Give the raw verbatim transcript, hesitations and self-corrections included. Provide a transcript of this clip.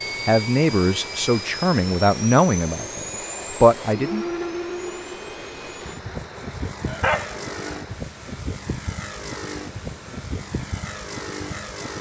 have neighbors so charming without knowing about them. But I didn't